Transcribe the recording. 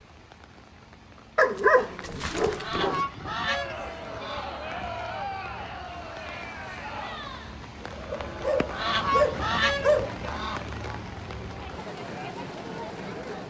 (no speech)